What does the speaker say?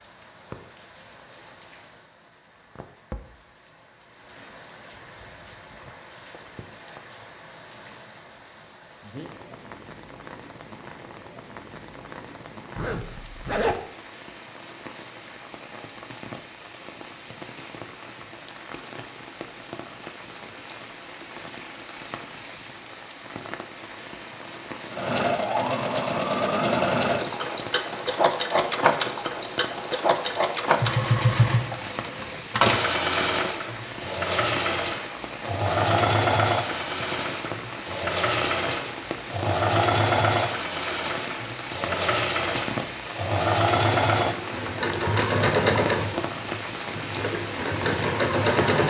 Mhm.